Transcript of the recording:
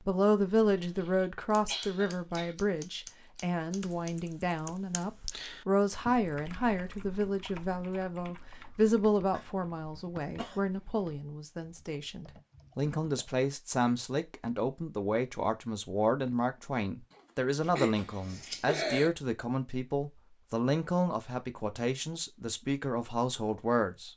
Below the village the road crossed the river by a bridge, and, winding down and up, rose higher and higher to the village of Valúevo, visible about 4 miles away, where Napoleon was then stationed. Lincoln displaced Sam Slick and opened the way to Artemus Ward and Mark Twain. There is another Lincoln, as dear to the common people, the Lincoln of happy quotations, the speaker of household words.